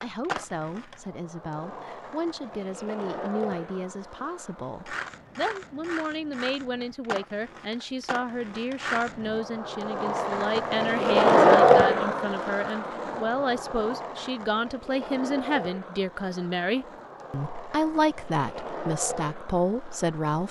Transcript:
I hope so, said Isabel. One should get as many new ideas as possible. Then, one morning, the maid went in to wake her, and she saw her dear sharp nose and chin against the light, and her hands like that in front of her, and, well, I suppose she'd gone to play hymns in heaven, dear Cousin Mary. I like that, Miss Stackpole, said Ralph.